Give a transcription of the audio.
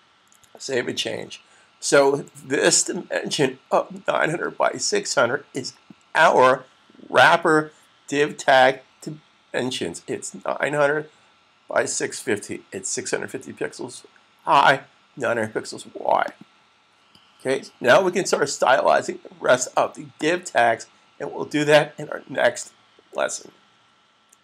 Save and change. So this dimension of 900 by 600 is our wrapper div tag dimensions. It's 900 by 650. It's 650 pixels high, 900 pixels wide. Okay, so now we can start stylizing the rest of the div tags, and we'll do that in our next lesson.